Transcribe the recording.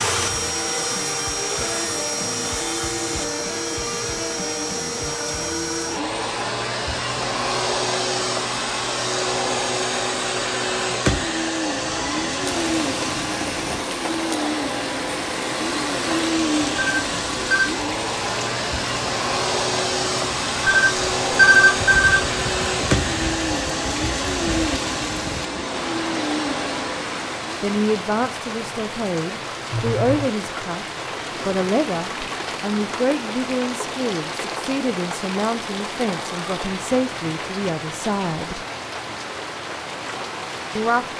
Then he advanced to the stockade, threw over his crutch, got a lever, and with great vigour and skill succeeded in surmounting the fence and dropping safely to the other side. The rough